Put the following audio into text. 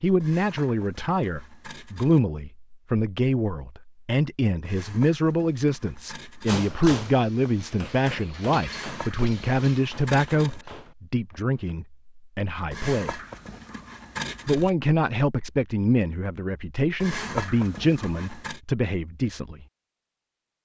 he would naturally retire gloomily from the gay world and end his miserable existence in the approved Guy Livingston fashion of life between Cavendish tobacco, deep drinking, and high play. But one cannot help expecting men who have the reputation of being gentlemen to behave decently.